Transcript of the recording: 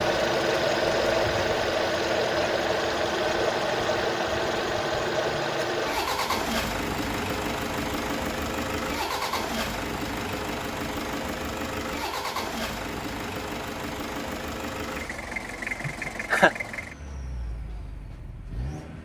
(no speech)